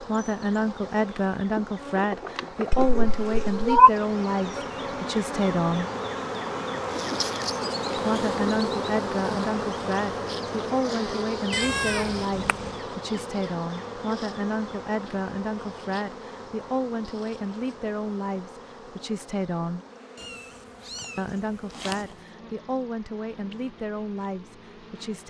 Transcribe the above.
Martha and Uncle Edgar and Uncle Fred, they all went away and lived their own lives, but she stayed on. Martha and Uncle Edgar and Uncle Fred, they all went away and lived their own lives, but she stayed on. Martha and Uncle Edgar and Uncle Fred, they all went away and lived their own lives, but she stayed on. And Uncle Fred, they all went away and lived their own lives, but she stayed on.